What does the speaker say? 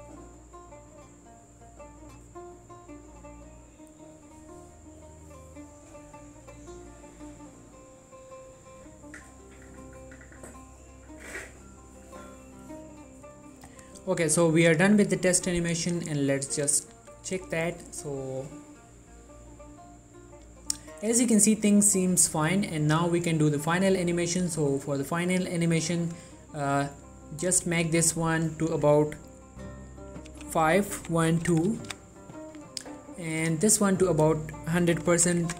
Okay, so we are done with the test animation, and let's just check that. So as you can see, things seems fine, and now we can do the final animation. So for the final animation, just make this one to about 512 and this one to about 100%